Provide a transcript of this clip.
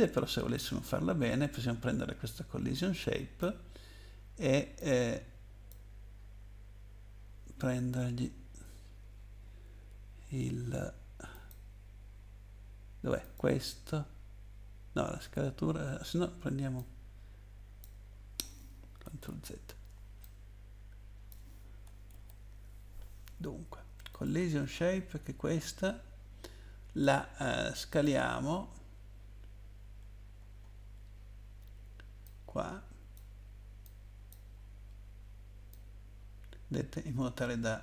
Però se volessimo farla bene possiamo prendere questa collision shape e prendergli il... dov'è questo? No, la scalatura, se no prendiamo CTRL Z. Dunque, collision shape, che questa la scaliamo qua, vedete, in modo tale da